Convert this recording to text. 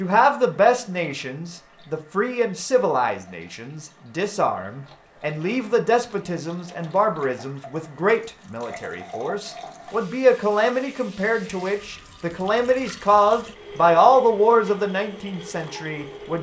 To have the best nations, the free and civilized nations, disarm, and leave the despotisms and barbarisms with great military force, would be a calamity compared to which the calamities caused by all the wars of the 19th century would